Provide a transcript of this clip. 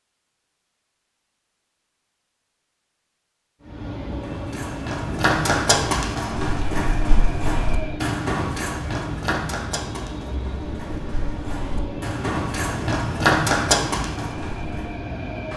(no speech)